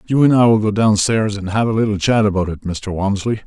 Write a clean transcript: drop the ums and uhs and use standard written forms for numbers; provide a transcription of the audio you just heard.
You and I will go downstairs and have a little chat about it, Mr. Walmsley.